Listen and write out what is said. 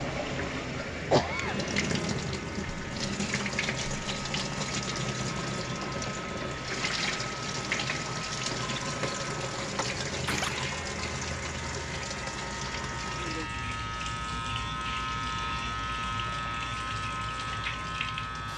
(no speech)